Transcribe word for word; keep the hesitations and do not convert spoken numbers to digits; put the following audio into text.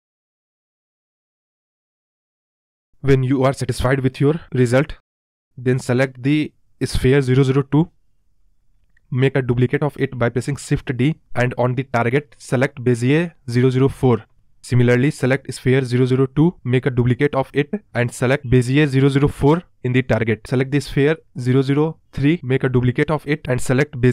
When you are satisfied with your result, then select the sphere zero zero two. Make a duplicate of it by pressing Shift D, and on the target select Bezier zero zero four. Similarly, select sphere zero zero two, make a duplicate of it and select Bezier zero zero four in the target. Select the sphere zero zero three, make a duplicate of it and select Bezier